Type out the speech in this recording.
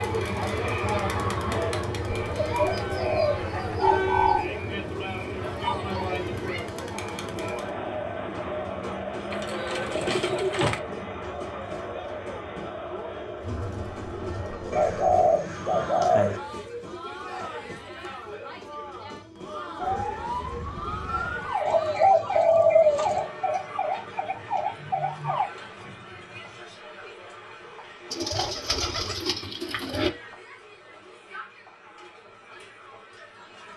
(no speech)